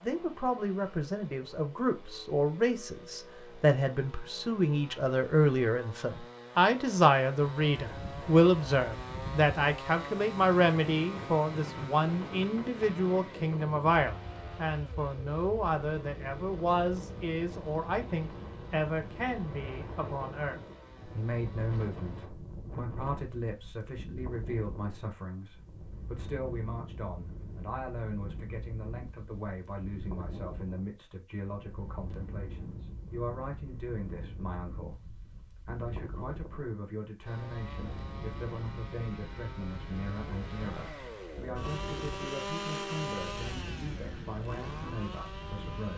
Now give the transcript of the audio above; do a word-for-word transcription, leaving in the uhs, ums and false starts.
They were probably representatives of groups or races that had been pursuing each other earlier in the film. I desire the reader will observe that I calculate my remedy for this one individual kingdom of Ireland, and for no other that ever was, is, or I think ever can be upon earth. He made no movement. My parted lips sufficiently revealed my sufferings. But still we marched on, and I alone was forgetting the length of the way by losing myself in the midst of geological contemplations. You are right in doing this, my uncle, and I should quite approve of your determination if there were not a danger threatening us nearer and nearer. We are just as if we were people from there going to Lubeck by way of Geneva, as it were.